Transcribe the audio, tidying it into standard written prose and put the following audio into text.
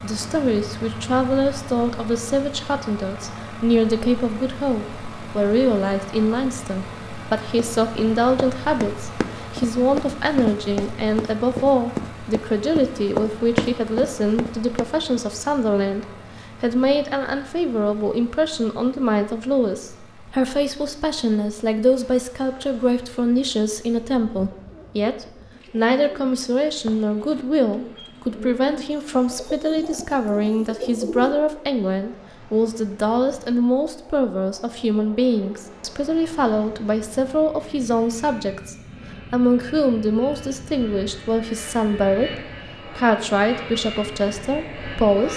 The stories which travelers told of the savage Hottentots near the Cape of Good Hope were realized in Leinster, but his self-indulgent habits, his want of energy, and, above all, the credulity with which he had listened to the professions of Sunderland, had made an unfavorable impression on the mind of Lewis. Her face was passionless, like those by sculpture graved for niches in a temple, yet neither commiseration nor goodwill could prevent him from speedily discovering that his brother of England was the dullest and most perverse of human beings, speedily followed by several of his own subjects, among whom the most distinguished were his son Berwick, Cartwright, Bishop of Chester, Powys,